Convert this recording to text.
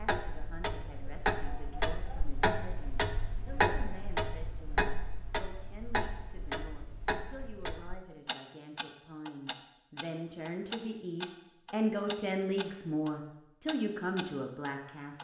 After the hunter had rescued the dwarf from his prison, the little man said to him, "Go 10 leagues to the north till you arrive at a gigantic pine. Then turn to the east and go 10 leagues more till you come to a black castle.